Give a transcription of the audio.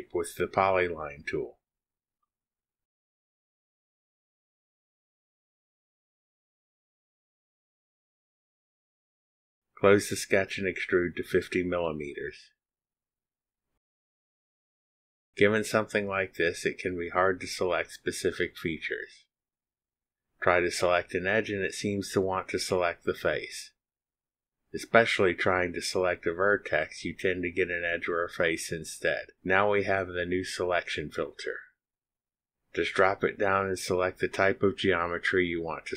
with the Polyline tool. Close the sketch and extrude to 50 millimeters. Given something like this, it can be hard to select specific features. Try to select an edge and it seems to want to select the face. Especially trying to select a vertex, you tend to get an edge or a face instead. Now we have the new selection filter. Just drop it down and select the type of geometry you want to